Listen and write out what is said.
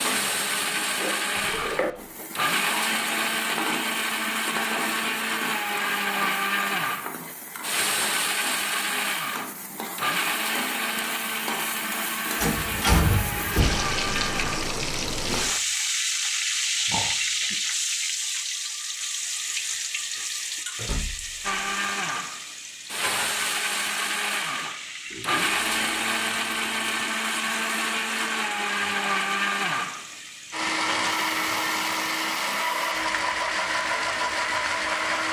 (no speech)